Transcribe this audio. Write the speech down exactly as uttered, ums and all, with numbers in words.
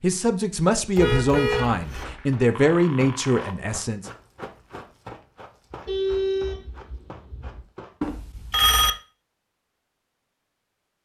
His subjects must be of his own kind, in their very nature and essence.